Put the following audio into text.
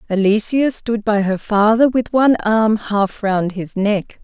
Alicia stood by her father with one arm half round his neck.